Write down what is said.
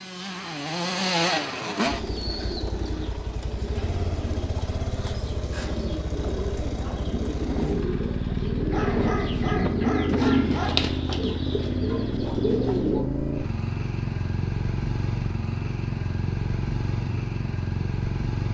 (no speech)